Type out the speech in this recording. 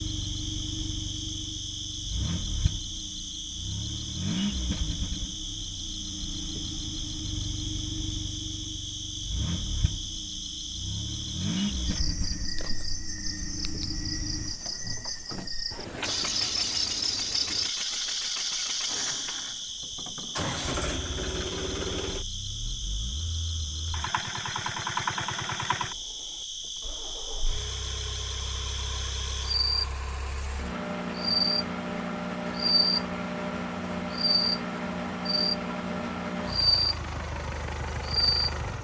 (no speech)